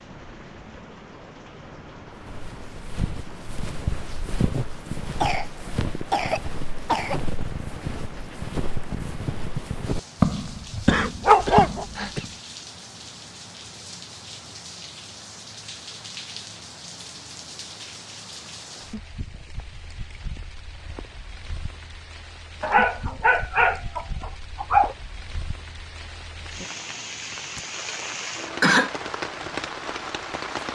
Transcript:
(no speech)